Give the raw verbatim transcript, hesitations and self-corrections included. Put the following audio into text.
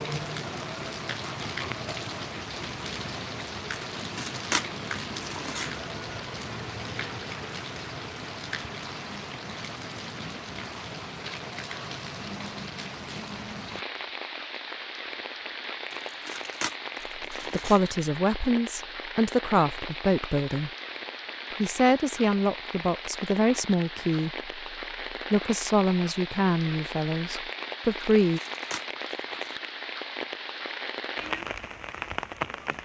The qualities of weapons, and the craft of boat building, he said as he unlocked the box with a very small key. "Look as solemn as you can, you fellows, but breathe."